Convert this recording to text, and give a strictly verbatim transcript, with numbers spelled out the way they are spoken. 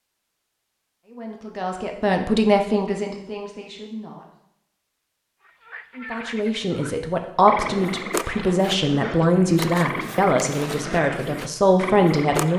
When little girls get burnt putting their fingers into things they should not. Infatuation, is it? What obstinate prepossession that blinds you to that? Bella suddenly despaired forget the sole friend he had in the